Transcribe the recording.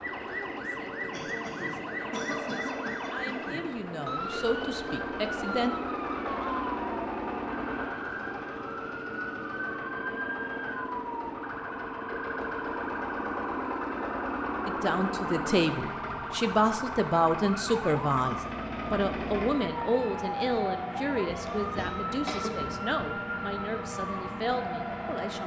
Since I am here, so to speak, accident. It down to the table. She bustled about and supervised. But a woman, old and ill and furious, with that Medusa's face. No, my nerves suddenly failed me. Well, I shall